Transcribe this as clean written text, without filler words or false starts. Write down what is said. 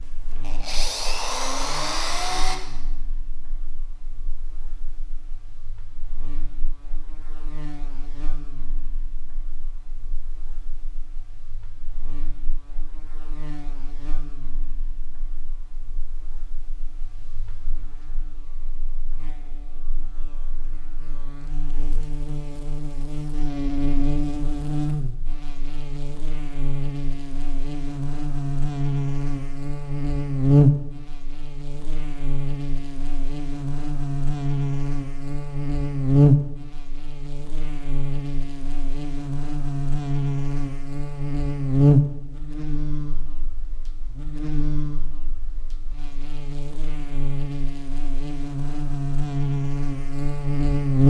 (no speech)